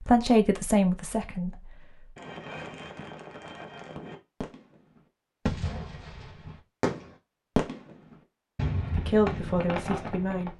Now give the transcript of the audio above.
Planché did the same with the second. I killed before they were ceased to be mine.